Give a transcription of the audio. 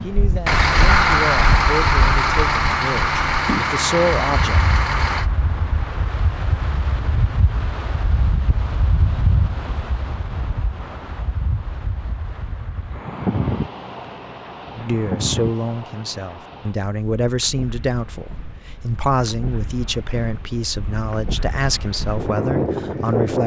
He knew that when you are over undertaking the voyage with the sole object Solong himself, doubting whatever seemed doubtful, and pausing with each apparent piece of knowledge to ask himself whether, on reflection,